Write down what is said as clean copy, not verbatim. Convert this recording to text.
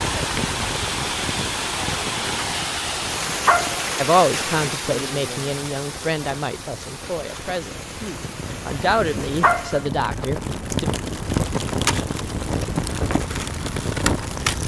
I've always contemplated making any young friend I might thus employ a present. Undoubtedly, said the doctor.